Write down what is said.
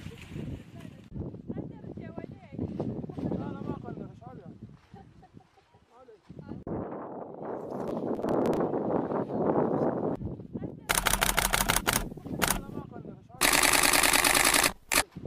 (no speech)